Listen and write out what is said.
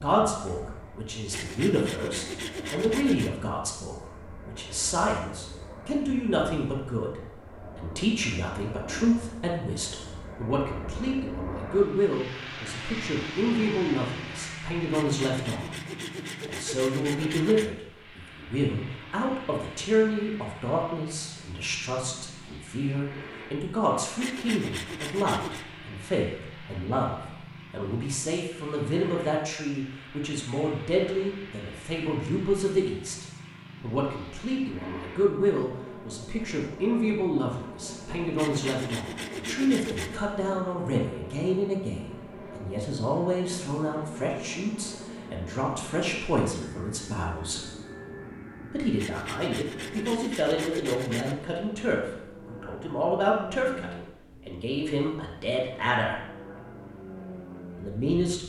God's book, which is the universe, and the reading of God's book, which is science, can do you nothing but good, and teach you nothing but truth and wisdom. But what completely won my goodwill was a picture of enviable nothingness painted on his left arm. And so you will be delivered, if you will, out of the tyranny of darkness and distrust and fear, into God's free kingdom of light and faith and love, and will be safe from the venom of that tree which is more deadly than the fabled upas of the East. But what completely won my goodwill was a picture of enviable loveliness painted on his left arm. The tree has been cut down already again and again, and yet has always thrown out fresh shoots and dropped fresh poison from its boughs. But he did not mind it, because he fell in with an old man cutting turf, who told him all about turf cutting, and gave him a dead adder. And the meanest